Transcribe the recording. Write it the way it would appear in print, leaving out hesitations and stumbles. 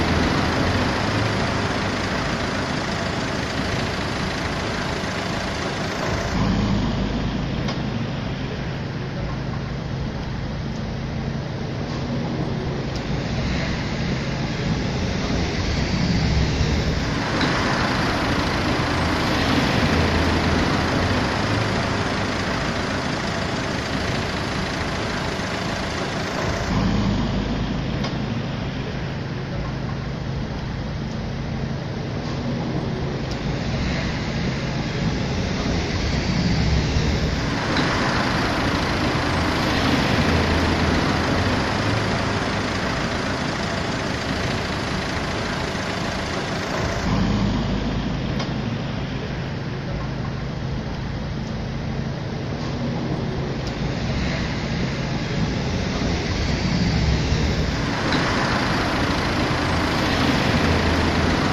(no speech)